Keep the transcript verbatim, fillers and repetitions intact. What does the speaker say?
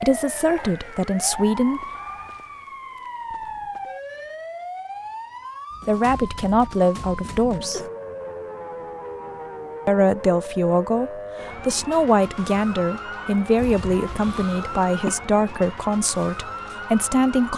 It is asserted that in Sweden, the rabbit cannot live out of doors. Era del Fuoco, the snow-white gander, invariably accompanied by his darker consort and standing